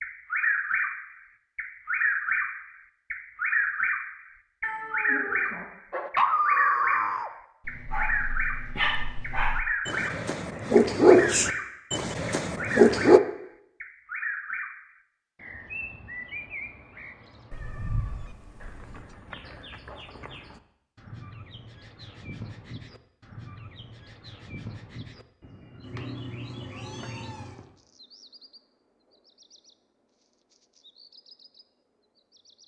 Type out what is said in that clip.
(no speech)